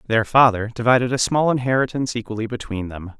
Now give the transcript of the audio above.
Their father divided a small inheritance equally between them.